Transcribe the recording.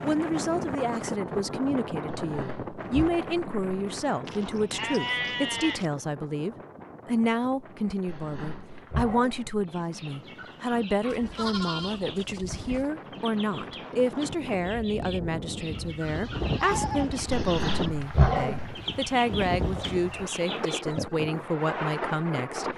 When the result of the accident was communicated to you, you made inquiry yourself into its truth, its details, I believe. And now, continued Barbara, I want you to advise me. Had I better inform Mama that Richard is here or not? If Mr. Hare and the other magistrates are there, ask them to step over to me. The tag rag withdrew to a safe distance, waiting for what might come next.